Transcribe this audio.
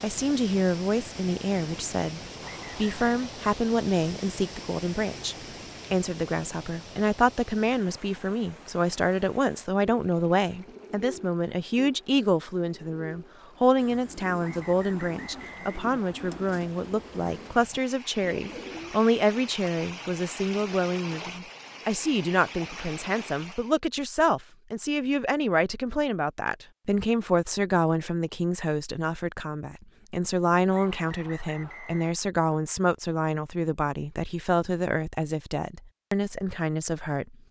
I seemed to hear a voice in the air which said, "Be firm, happen what may, and seek the golden branch," answered the grasshopper, and I thought the command must be for me, so I started at once, though I don't know the way. At this moment, a huge eagle flew into the room, holding in its talons a golden branch, upon which were growing what looked like clusters of cherries, only every cherry was a single glowing ruby. "I see you do not think the prince handsome, but look at yourself, and see if you have any right to complain about that." Then came forth Sir Gawain from the king's host and offered combat. And Sir Lionel encountered with him, and there Sir Gawain smote Sir Lionel through the body, that he fell to the earth as if dead. Fairness and kindness of heart,